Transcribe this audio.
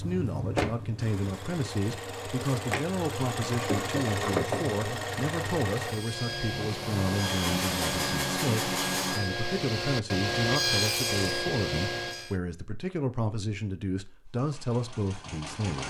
new knowledge not contained in our premises, because the general proposition 2 and 3 and 4 never told us there were such people as Brown and James and Robinson and Smith, and the particular premises do not tell us that there were 4 of them, whereas the particular proposition deduced does tell us both these things.